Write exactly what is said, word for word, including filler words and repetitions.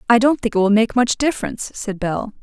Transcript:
I don't think it will make much difference, said Belle.